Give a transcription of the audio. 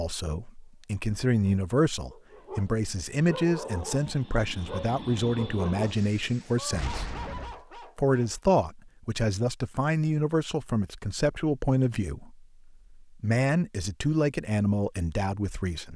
Also, in considering the universal, embraces images and sense impressions without resorting to imagination or sense. For it is thought which has thus defined the universal from its conceptual point of view. Man is a two-legged animal endowed with reason.